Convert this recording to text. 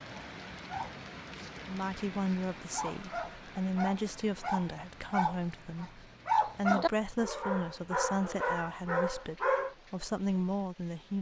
The mighty wonder of the sea and the majesty of thunder had come home to them, and the breathless fullness of the sunset hour had whispered of something more than the human